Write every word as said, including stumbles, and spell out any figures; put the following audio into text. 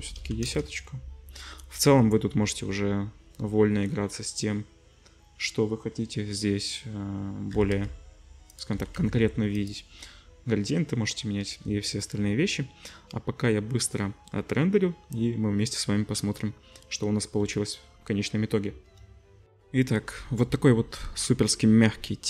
Все-таки десяточку. В целом вы тут можете уже вольно играться с тем, что вы хотите здесь более, скажем так, конкретно видеть. Градиенты можете менять и все остальные вещи. А пока я быстро отрендерю, и мы вместе с вами посмотрим, что у нас получилось в конечном итоге. Итак, вот такой вот суперски мягкий